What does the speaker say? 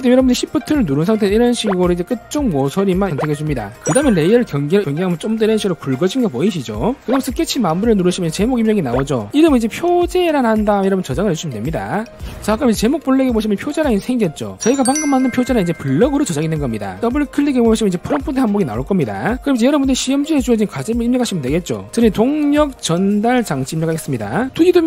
여러분들 Shift를 누른 상태에서 이런 식으로 이제 끝쪽 모서리만 선택해줍니다. 그 다음에 레이어를 변경하면 좀 더 이런 식으로 굵어진 거 보이시죠? 그 다음 스케치 마무리를 누르시면 제목 입력이 나오죠. 이름은 이제 표제란 한 다음에 여러분 저장을 해주시면 됩니다. 자, 그럼 이제 제목 블랙에 보시면 표제란이 생겼죠. 저희가 방금 만든 표제란 이제 블럭으로 저장이 된 겁니다. 더블 클릭해 보시면 이제 프롬프트 항목이 나올 겁니다. 그럼 이제 여러분들 시험지에 주어진 과제를 입력하시면 되겠죠. 저는 동력 전달 장치 입력하겠습니다. 2D 도면